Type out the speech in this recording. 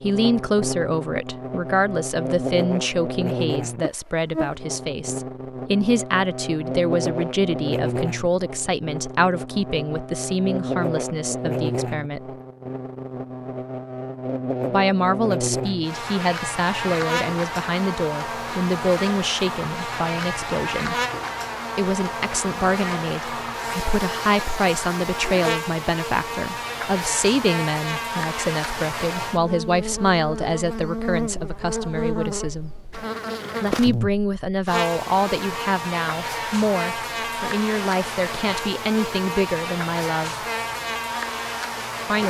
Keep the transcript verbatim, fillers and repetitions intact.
He leaned closer over it, regardless of the thin, choking haze that spread about his face. In his attitude, there was a rigidity of controlled excitement out of keeping with the seeming harmlessness of the experiment. By a marvel of speed, he had the sash lowered and was behind the door when the building was shaken by an explosion. It was an excellent bargain I made. I put a high price on the betrayal of my benefactor. Of saving men, Maxineff corrected, while his wife smiled as at the recurrence of a customary witticism. Let me bring with an avowal all that you have now, more, for in your life there can't be anything bigger than my love. Finally,